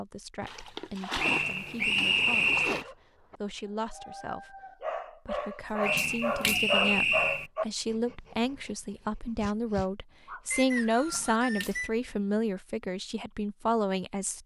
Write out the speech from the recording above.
of the Strat and kept on keeping her child safe, though she lost herself. But her courage seemed to be giving out, as she looked anxiously up and down the road, seeing no sign of the 3 familiar figures she had been following as